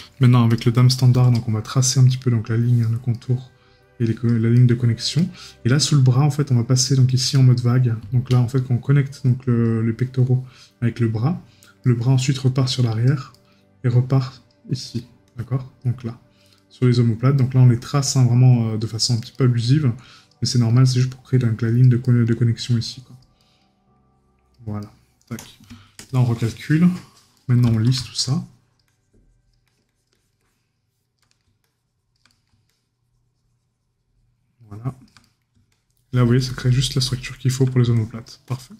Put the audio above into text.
Maintenant, avec le dame standard, donc on va tracer un petit peu donc, la ligne, le contour et la ligne de connexion. Et là, sous le bras, en fait, on va passer donc, ici en mode vague. Donc là, en fait, quand on connecte donc, les pectoraux avec le bras ensuite repart sur l'arrière et repart ici. D'accord? Donc là, sur les omoplates. Donc là, on les trace hein, vraiment de façon un petit peu abusive. Mais c'est normal, c'est juste pour créer donc, la ligne de connexion ici. Quoi. Voilà. Tac. Là, on recalcule. Maintenant, on lisse tout ça. Voilà. Là, vous voyez, ça crée juste la structure qu'il faut pour les omoplates. Parfait.